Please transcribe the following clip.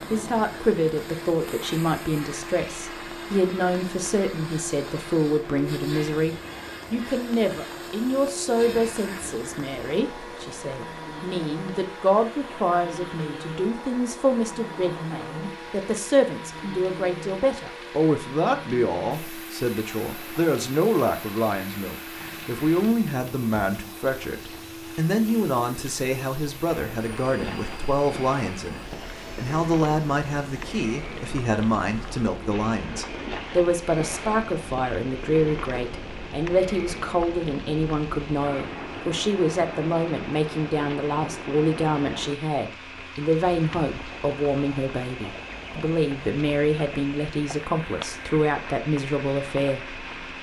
His heart quivered at the thought that she might be in distress. He had known for certain, he said, the fool would bring her to misery. "You can never, in your sober senses, Mary," she said, "mean that God requires of me to do things for Mr. Redmayne that the servants can do a great deal better." "Oh, if that be all," said the chore, "there's no lack of lion's milk, if we only had the man to fetch it." And then he went on to say how his brother had a garden with 12 lions in it, and how the lad might have the key if he had a mind to milk the lions. There was but a spark of fire in the dreary grate, and Letty was colder than anyone could know, for she was at the moment making down the last woolly garment she had, in the vain hope of warming her baby. I believe that Mary had been Letty's accomplice throughout that miserable affair.